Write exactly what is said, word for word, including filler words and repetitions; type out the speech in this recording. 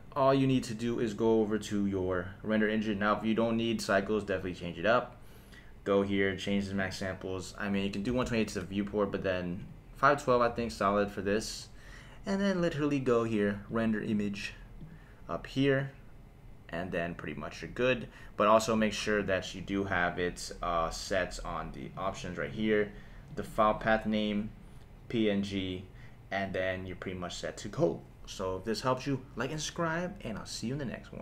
all you need to do is go over to your render engine. Now, if you don't need cycles, definitely change it up. Go here, change the max samples. I mean, you can do one twenty-eight to the viewport, but then five twelve, I think, solid for this. And then literally go here, render image up here, and then pretty much you're good. But also make sure that you do have it uh, set on the options right here, the file path name, P N G, and then you're pretty much set to go. So if this helps you, like and subscribe, and I'll see you in the next one.